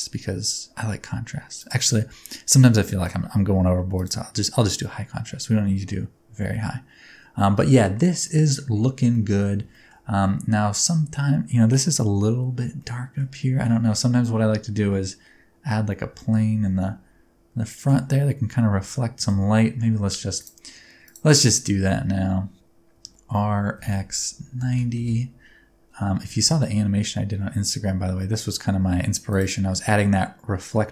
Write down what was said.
because I like contrast. Actually, sometimes I feel like I'm going overboard, so I'll just do high contrast. We don't need to do very high. But yeah, this is looking good. Now sometimes, this is a little bit dark up here. I don't know. Sometimes what I like to do is add like a plane in the front there that can kind of reflect some light. Maybe let's just do that now. RX90. If you saw the animation I did on Instagram, by the way, this was kind of my inspiration. I was adding that reflect